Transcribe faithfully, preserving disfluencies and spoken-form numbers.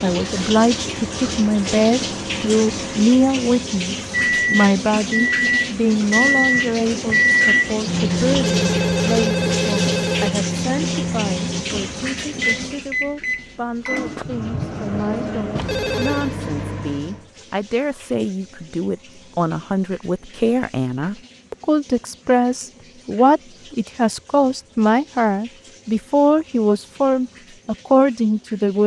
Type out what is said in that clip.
I was obliged to take my bed to near with me, my body being no longer able to support the burden laid upon it. I had sanctified for keeping the suitable bundle of things for my door. Nonsense, Bee. I dare say you could do it on a hundred with care, Anna. Could express what it has cost my heart before he was formed according to the will